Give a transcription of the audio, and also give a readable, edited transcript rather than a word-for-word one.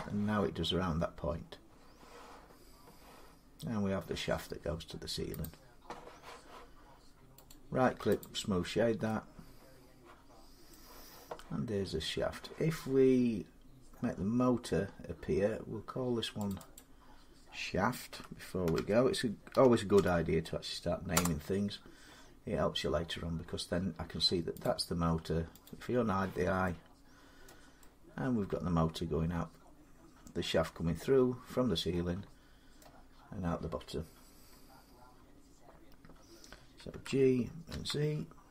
and now it does around that point. And we have the shaft that goes to the ceiling. Right click, smooth shade that, and there's a shaft. If we make the motor appear, we'll call this one shaft before we go. It's always a good idea to actually start naming things. It helps you later on, because then I can see that that's the motor. If you unhide the eye, and we've got the motor going up, the shaft coming through from the ceiling and out the bottom. So G and Z,